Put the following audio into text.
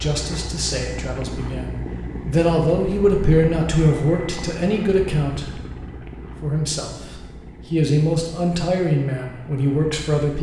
Justice to say, Travis began, that although he would appear not to have worked to any good account for himself, he is a most untiring man when he works for other people.